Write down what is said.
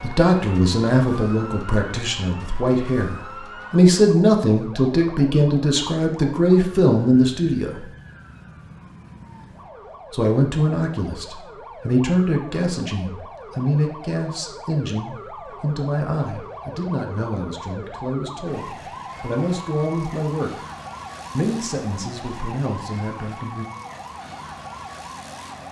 The doctor was an affable local practitioner with white hair, and he said nothing till Dick began to describe the gray film in the studio. So I went to an oculist, and he turned a gas engine into my eye. I did not know I was drunk till I was told, but I must go on with my work. Many sentences were pronounced in that darkened room.